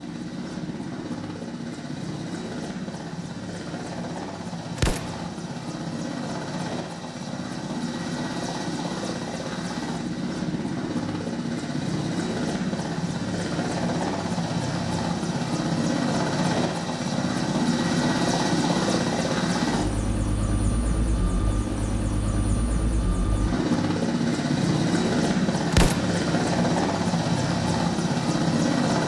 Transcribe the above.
(no speech)